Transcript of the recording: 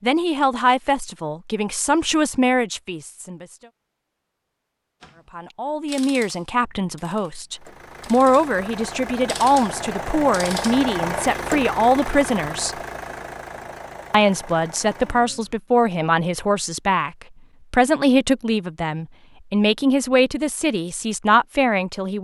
Then he held high festival, giving sumptuous marriage feasts and bestowing upon all the emirs and captains of the host. Moreover, he distributed alms to the poor and needy and set free all the prisoners. Lion's Blood set the parcels before him on his horse's back. Presently he took leave of them, and making his way to the city, ceased not faring till he